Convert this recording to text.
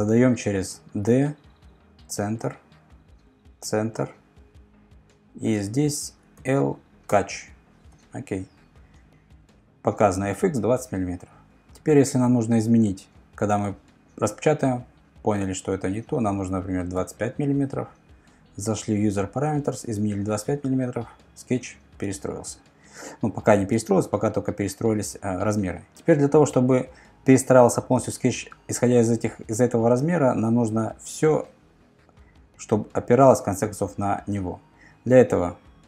Задаем через D, центр, центр. И здесь L catch. Окей. Показано FX 20 мм. Теперь, если нам нужно изменить, когда мы распечатаем, поняли, что это не то, нам нужно, например, 25 мм. Зашли в User Parameters, изменили 25 мм, скетч перестроился. Ну, пока не перестроился, пока только перестроились размеры. Теперь для того, чтобы перестраивался полностью скетч, исходя из этого размера, нам нужно все, чтобы опиралось в конце концов на него. Для этого